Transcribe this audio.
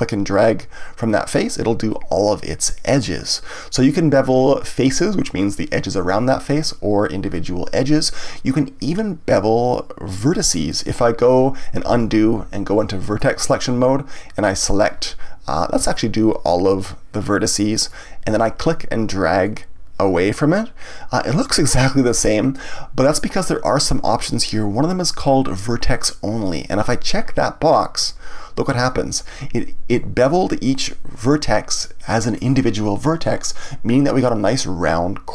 click and drag from that face, it'll do all of its edges. So you can bevel faces, which means the edges around that face, or individual edges. You can even bevel vertices. If I go and undo and go into vertex selection mode and I select, let's actually do all of the vertices, and then I click and drag away from it, it looks exactly the same, but that's because there are some options here. One of them is called vertex only, and if I check that box, look what happens. It beveled each vertex as an individual vertex, meaning that we got a nice round